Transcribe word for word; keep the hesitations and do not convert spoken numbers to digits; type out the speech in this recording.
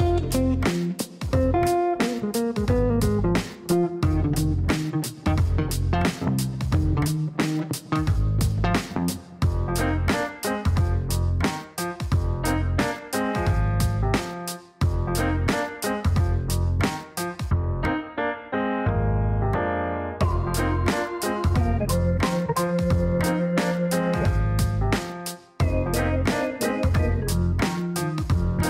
(no speech)